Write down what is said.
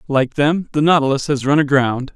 Like them, the Nautilus has run aground.